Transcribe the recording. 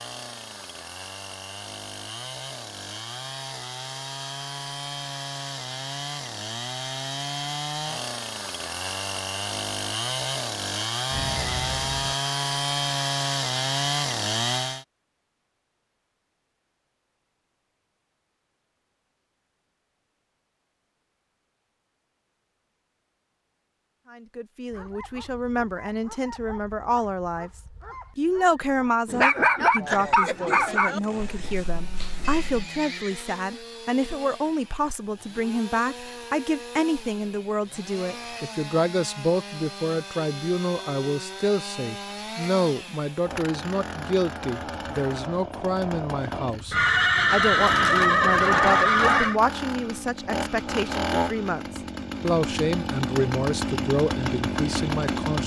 Good feeling, which we shall remember and intend to remember all our lives. You know, Karamazov, he dropped his voice so that no one could hear them. I feel dreadfully sad, and if it were only possible to bring him back, I'd give anything in the world to do it. If you drag us both before a tribunal, I will still say, no, my daughter is not guilty. There is no crime in my house. I don't want to believe, my little brother. You have been watching me with such expectation for 3 months. Allow shame and remorse to grow and increase in my conscience.